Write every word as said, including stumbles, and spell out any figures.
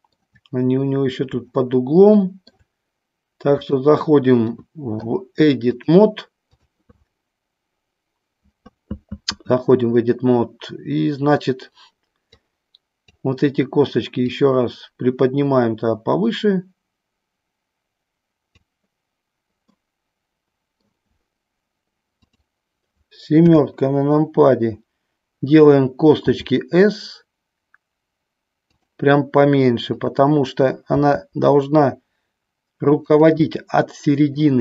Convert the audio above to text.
Они у него еще тут под углом. Так что заходим в Edit Mode. Заходим в Edit Mode. И значит, вот эти косточки еще раз приподнимаем-то повыше. Семерка на нампаде. Делаем косточки S. Прям поменьше, потому что она должна руководить от середины